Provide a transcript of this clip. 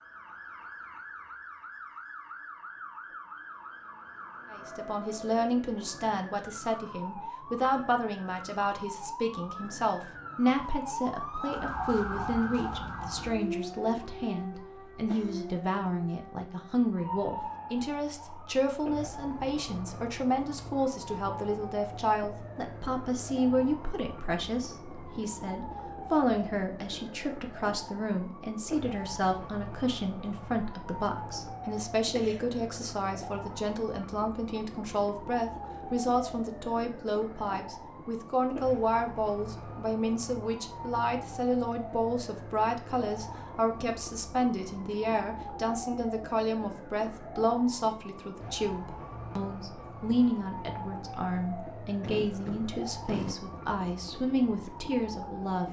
Based upon his learning to understand what is said to him without bothering much about his speaking himself. Nap had set a plate of food within reach of the stranger's left hand, and he was devouring it like a hungry wolf. Interest, cheerfulness, and patience are tremendous forces to help the little deaf child. "Let Papa see where you put it, precious," he said, following her as she tripped across the room and seated herself on a cushion in front of the box. An especially good exercise for the gentle and long-continued control of breath results from the toy blowpipes with conical wire bowls, by means of which light celluloid balls of bright colors are kept suspended in the air, dancing on the column of breath blown softly through the tube. Leaning on Edward's arm and gazing into his face with eyes swimming with tears of love